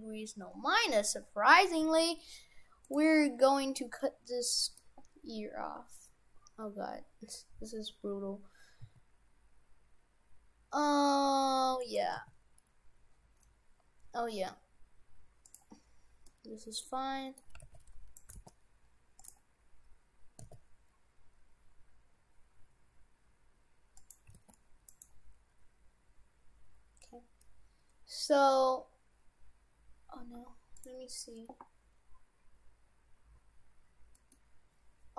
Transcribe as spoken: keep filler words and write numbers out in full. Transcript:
there is no minus, surprisingly. We're going to cut this ear off. Oh god, this, this is brutal. Oh yeah. Oh yeah. This is fine. Okay. So, oh no, let me see.